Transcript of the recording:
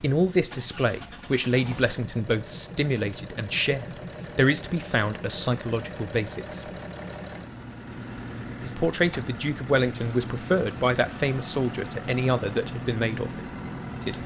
In all this display, which Lady Blessington both stimulated and shared, there is to be found a psychological basis. His portrait of the Duke of Wellington was preferred by that famous soldier to any other that had been made of him.